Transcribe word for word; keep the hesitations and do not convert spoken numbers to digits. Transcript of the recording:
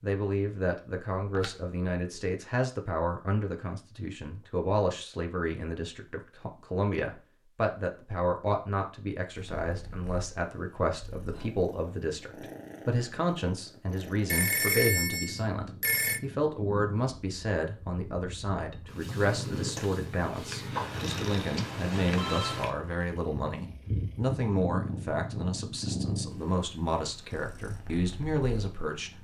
They believe that the Congress of the United States has the power under the Constitution to abolish slavery in the District of Columbia, but that the power ought not to be exercised unless at the request of the people of the district. But his conscience and his reason forbade him to be silent. He felt a word must be said on the other side to redress the distorted balance. Mister Lincoln had made thus far very little money. Nothing more, in fact, than a subsistence of the most modest character, used merely as a perch